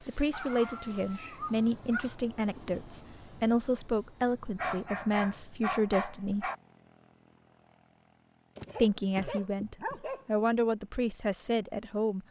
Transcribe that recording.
The priest related to him many interesting anecdotes and also spoke eloquently of man's future destiny. Thinking as he went, I wonder what the priest has said at home